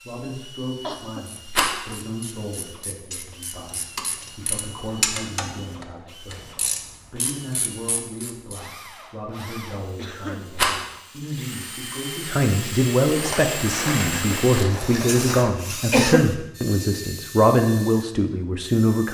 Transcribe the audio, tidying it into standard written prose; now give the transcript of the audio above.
Robin stroked his mind, but his own soul was thick with anxiety. He felt the cord tightening again about his throat. But even as the world reeled black, Robin heard dully the sound of life. Indeed, his gracious Highness did well expect to see before him 3/4 gone. At the turn of resistance, Robin and Will Stutely were soon overcome.